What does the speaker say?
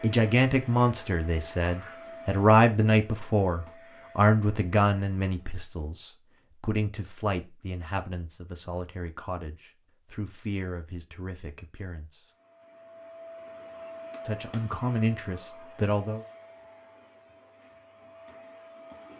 A gigantic monster, they said, had arrived the night before, armed with a gun and many pistols, putting to flight the inhabitants of a solitary cottage, through fear of his terrific appearance. Such uncommon interest that although